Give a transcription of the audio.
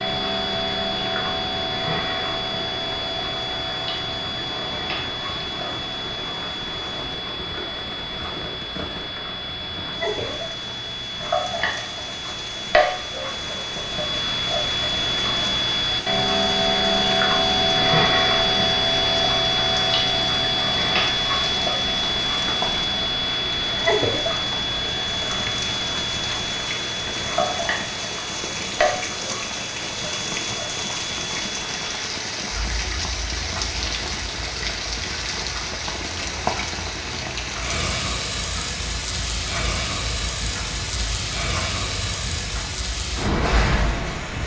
(no speech)